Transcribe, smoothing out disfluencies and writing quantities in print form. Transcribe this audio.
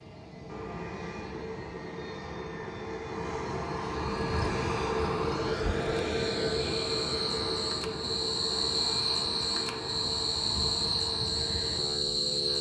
(no speech)